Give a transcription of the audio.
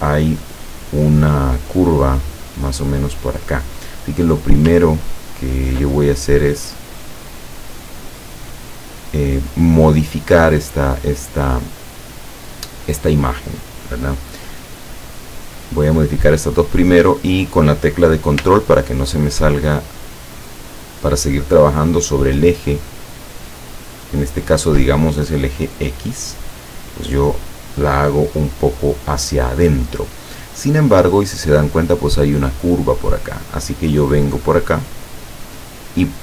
hay una curva más o menos por acá. Así que lo primero que yo voy a hacer es modificar esta imagen, ¿verdad? Voy a modificar estas dos primero, y con la tecla de control, para que no se me salga, para seguir trabajando sobre el eje, en este caso digamos es el eje X, pues yo la hago un poco hacia adentro. Sin embargo, y si se dan cuenta, pues hay una curva por acá, así que yo vengo por acá y